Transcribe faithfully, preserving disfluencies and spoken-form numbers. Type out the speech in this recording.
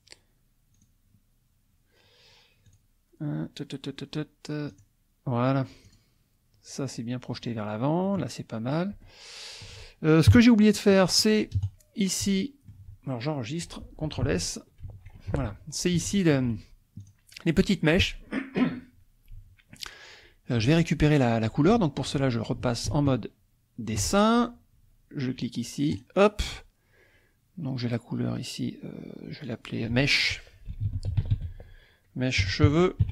Voilà. Ça, c'est bien projeté vers l'avant. Là, c'est pas mal. Euh, ce que j'ai oublié de faire, c'est ici. Alors, j'enregistre. contrôle S. Voilà. C'est ici le, les petites mèches. Euh, je vais récupérer la, la couleur. Donc, pour cela, je repasse en mode dessin. Je clique ici. Hop. Donc, j'ai la couleur ici. Euh, je vais l'appeler mèche. Mèche cheveux.